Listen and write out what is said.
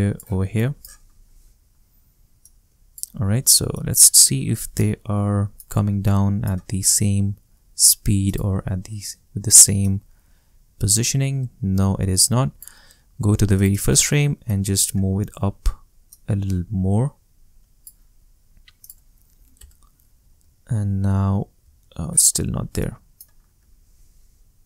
over here. Alright, so let's see if they are coming down at the same speed or with the same positioning. No, it is not. Go to the very first frame and just move it up a little more. And now still not there.